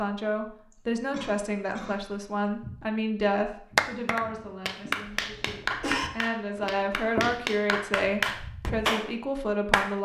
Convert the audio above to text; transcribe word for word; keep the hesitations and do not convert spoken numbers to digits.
Sancho. There's no trusting that fleshless one. I mean death, who devours the lamb as and as I have heard our curate say, treads with equal foot upon the